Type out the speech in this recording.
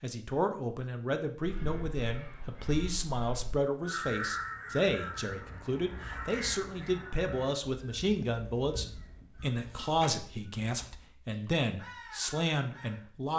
As he tore it open and read the brief note within, a pleased smile spread over his face. "Say," Jerry concluded, "they certainly did pebble us with machine gun bullets." "In that closet," he gasped, and then, slammed and locked.